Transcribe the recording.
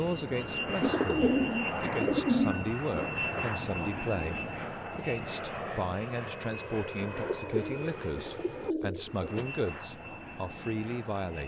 laws against blasphemy, against Sunday work and Sunday play, against buying and transporting intoxicating liquors, and smuggling goods are freely violated.